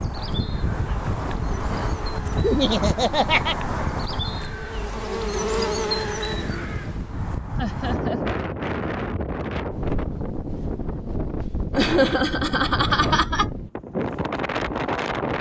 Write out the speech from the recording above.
(no speech)